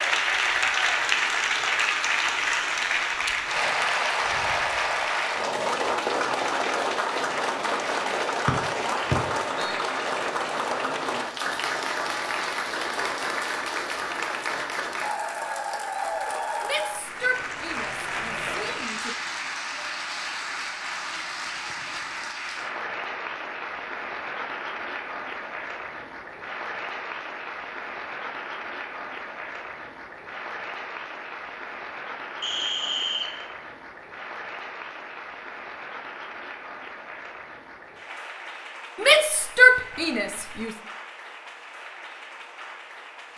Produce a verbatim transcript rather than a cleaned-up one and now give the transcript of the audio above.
Mister Penis, you...